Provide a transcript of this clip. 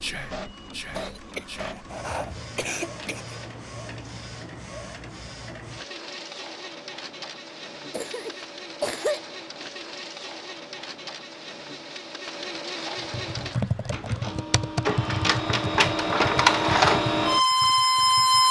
Check.